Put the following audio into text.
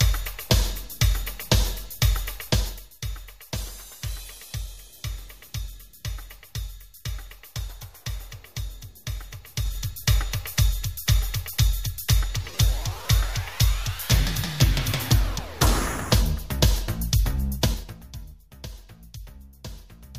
(no speech)